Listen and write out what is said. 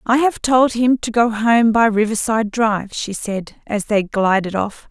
"I have told him to go home by Riverside Drive," she said as they glided off.